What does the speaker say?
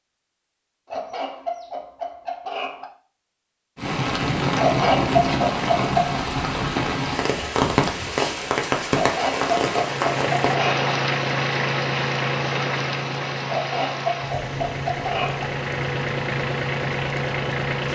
(no speech)